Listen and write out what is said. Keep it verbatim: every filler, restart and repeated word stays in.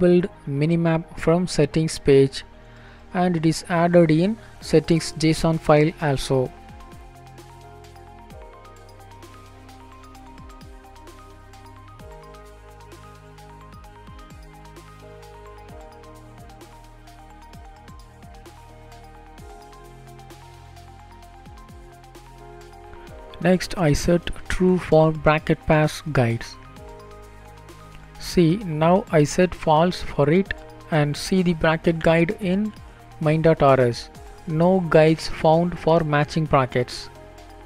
build minimap from settings page, and it is added in settings JSON file also. Next, I set true for bracket pass guides. See, now I set false for it, and see the bracket guide in main.rs. No guides found for matching brackets.